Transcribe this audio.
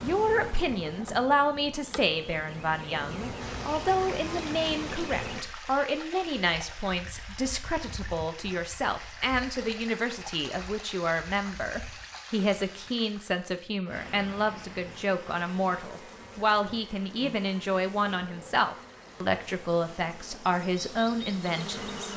Your opinions, allow me to say, Baron von Young, although in the main correct, are in many nice points discreditable to yourself and to the university of which you are a member. He has a keen sense of humor and loves a good joke on a mortal, while he can even enjoy one on himself. Electrical effects are his own inventions.